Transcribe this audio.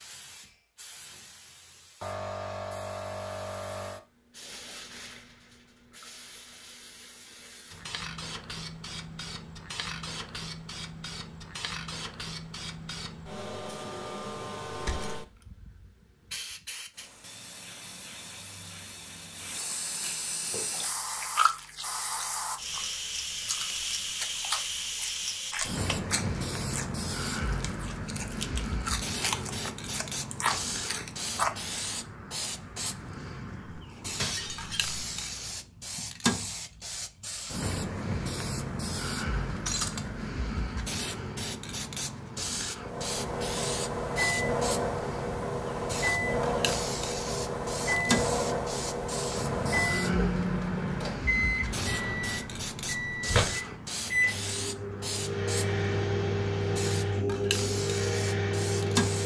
(no speech)